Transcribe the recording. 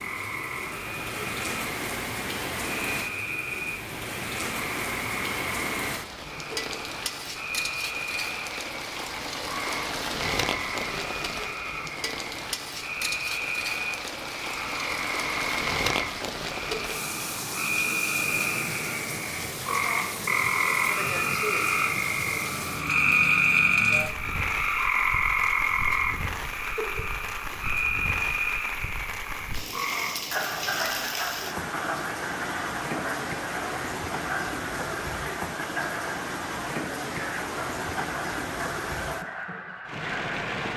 (no speech)